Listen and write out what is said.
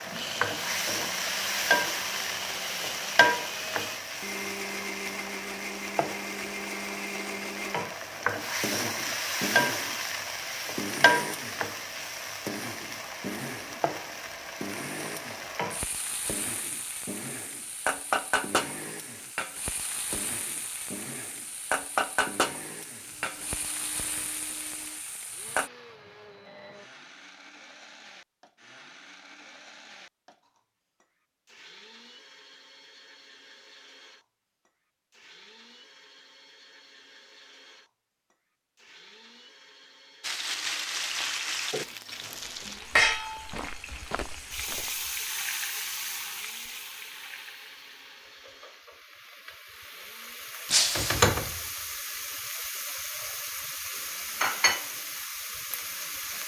(no speech)